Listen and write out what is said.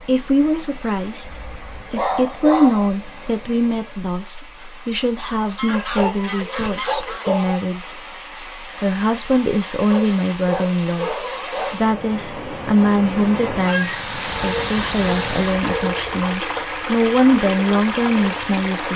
If we were surprised, if it were known that we met thus, we should have no further resource. Be married. Her husband is only my brother-in-law. That is, a man whom the ties of social life alone attach to me. No one then longer needs my refusal.